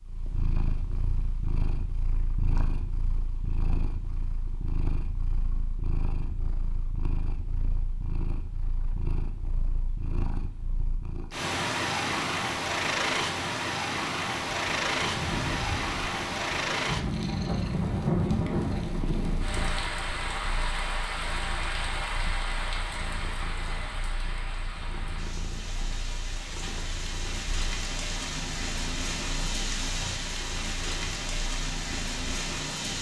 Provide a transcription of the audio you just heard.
(no speech)